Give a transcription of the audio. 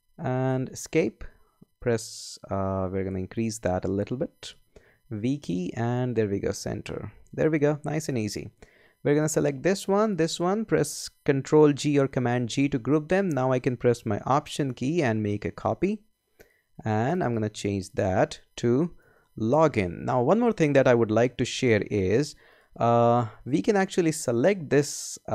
and escape. Press, we're going to increase that a little bit. V key, and there we go, center. There we go, nice and easy. We're going to select this one, press Ctrl G or Command G to group them. Now I can press my Option key and make a copy. And I'm going to change that to login. Now, one more thing that I would like to share is we can actually select this